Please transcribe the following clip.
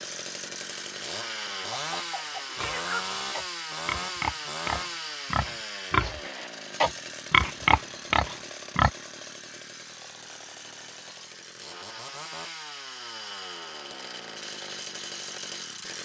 (no speech)